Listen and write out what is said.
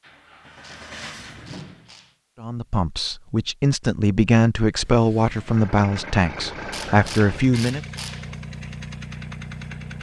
On the pumps, which instantly began to expel water from the ballast tanks. After a few minutes,